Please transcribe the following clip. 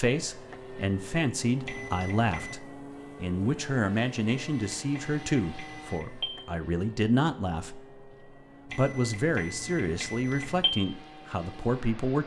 face and fancied I laughed, in which her imagination deceived her too, for I really did not laugh, but was very seriously reflecting how the poor people were